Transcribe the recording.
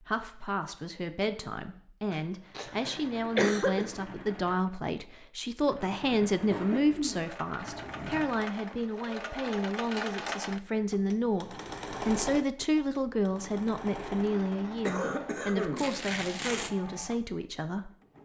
half-past was her bedtime, and, as she now and then glanced up at the dial-plate, she thought the hands had never moved so fast. Caroline had been away paying a long visit to some friends in the north, and so the two little girls had not met for nearly a year, and of course they had a great deal to say to each other.